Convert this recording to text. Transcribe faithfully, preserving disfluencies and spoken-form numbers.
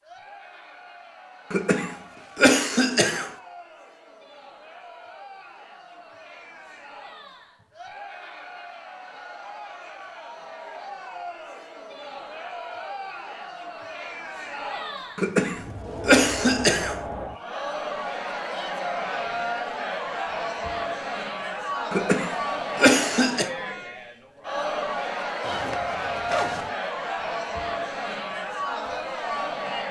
(no speech)